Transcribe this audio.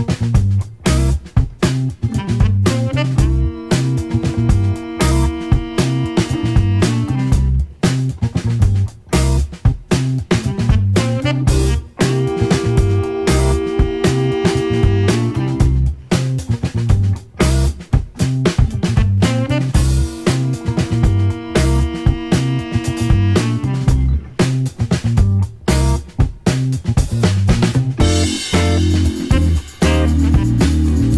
(no speech)